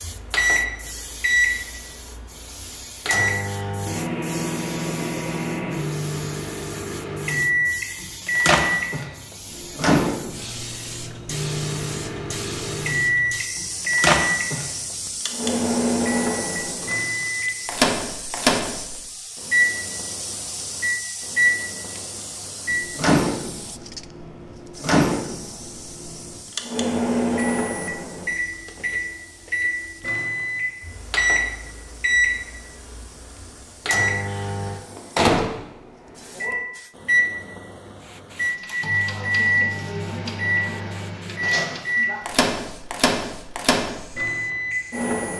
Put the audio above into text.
(no speech)